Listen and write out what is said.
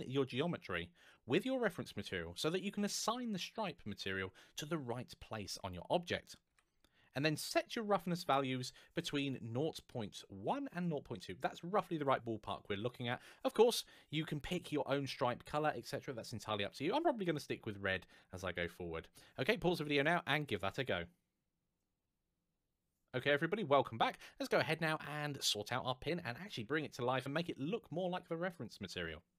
your geometry with your reference material so that you can assign the stripe material to the right place on your object. And then set your roughness values between 0.1 and 0.2. That's roughly the right ballpark we're looking at. Of course, you can pick your own stripe color, etc. That's entirely up to you. I'm probably going to stick with red as I go forward. Okay, pause the video now and give that a go. Okay, everybody, welcome back. Let's go ahead now and sort out our pin and actually bring it to life and make it look more like the reference material.